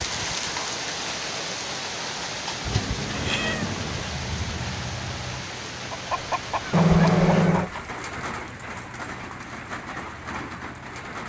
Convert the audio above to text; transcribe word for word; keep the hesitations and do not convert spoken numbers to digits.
(no speech)